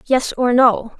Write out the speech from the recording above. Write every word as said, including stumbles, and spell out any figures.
Yes or no?